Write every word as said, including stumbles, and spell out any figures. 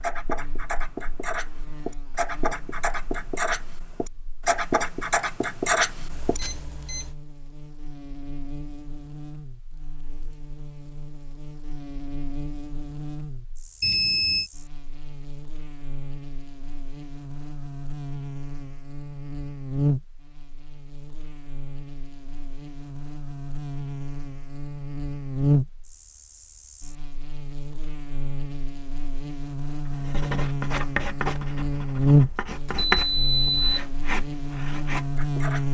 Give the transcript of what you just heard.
(no speech)